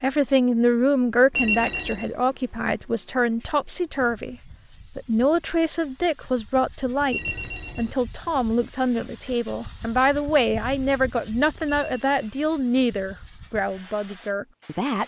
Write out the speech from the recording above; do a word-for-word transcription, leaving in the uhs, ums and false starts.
Everything in the room Girk and Dexter had occupied was turned topsy-turvy, but no trace of Dick was brought to light until Tom looked under the table. "And by the way, I never got nothing out of that deal neither," growled Buggy Girk. That